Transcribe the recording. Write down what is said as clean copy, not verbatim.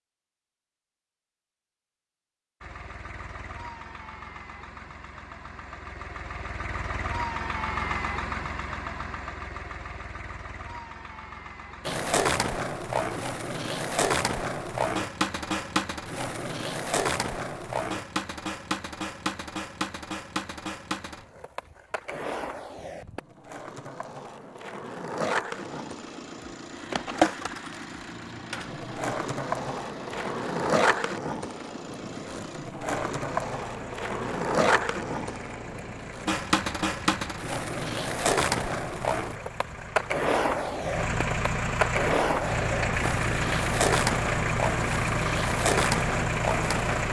(no speech)